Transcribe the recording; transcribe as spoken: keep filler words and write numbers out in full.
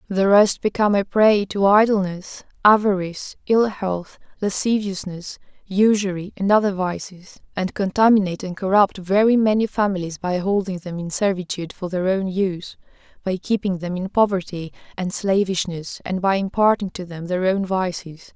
The rest become a prey to idleness, avarice, ill health, lasciviousness, usury, and other vices, and contaminate and corrupt very many families by holding them in servitude for their own use, by keeping them in poverty and slavishness, and by imparting to them their own vices.